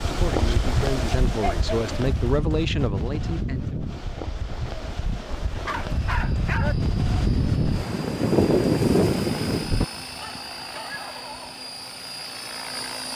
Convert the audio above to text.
Accordingly, he turned his envoy so as to make the revelation of a latent entity.